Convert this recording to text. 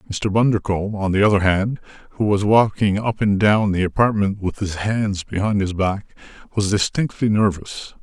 Mr. Bundercombe, on the other hand, who was walking up and down the apartment with his hands behind his back, was distinctly nervous.